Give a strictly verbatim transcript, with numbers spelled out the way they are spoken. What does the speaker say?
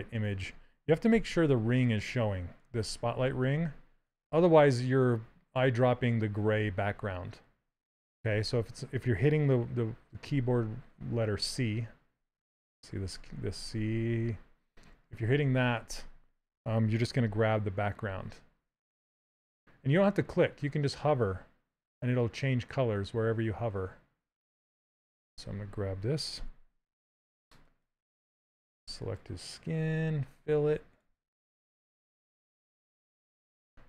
image, you have to make sure the ring is showing, this spotlight ring. Otherwise, you're eyedropping the gray background. Okay, so if it's if you're hitting the, the keyboard letter C, see this this C, if you're hitting that, um, you're just going to grab the background. And you don't have to click, you can just hover and it'll change colors wherever you hover. So I'm going to grab this, select his skin, fill it.